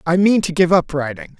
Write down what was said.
I mean to give up writing.